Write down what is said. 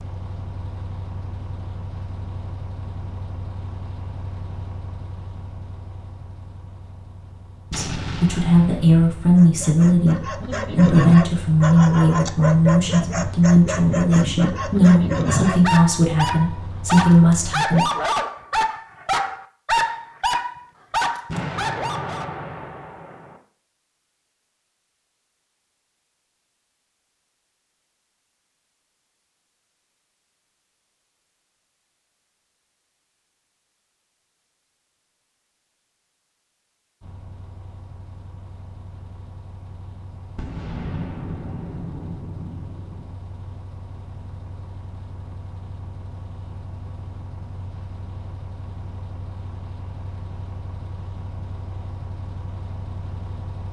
which would have the air of friendly civility and prevent her from running away with wrong notions about the mutual relation. No, something else would happen. Something must happen.